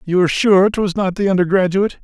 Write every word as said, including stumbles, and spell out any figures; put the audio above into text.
You are sure 'twas not the undergraduate?